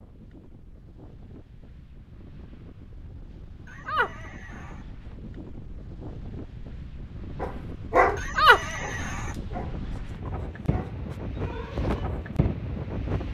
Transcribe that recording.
(no speech)